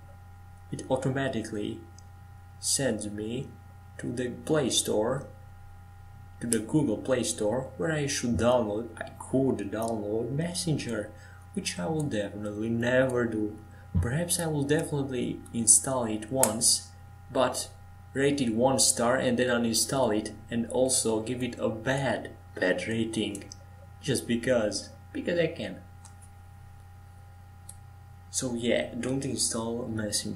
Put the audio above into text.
it automatically sends me to the Play Store, to the Google Play Store, where I could download Messenger, which I will definitely never do. Perhaps I will definitely install it once, but rate it 1 star and then uninstall it, and also give it a bad rating, just because I can. So yeah, don't install Messenger.